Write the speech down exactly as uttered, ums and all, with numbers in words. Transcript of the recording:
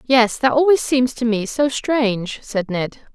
"Yes, that always seems to me so strange," said Ned.